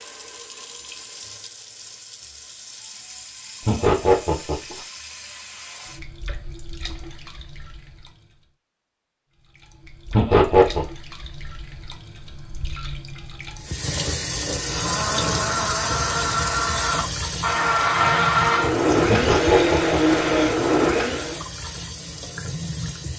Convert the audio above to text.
(no speech)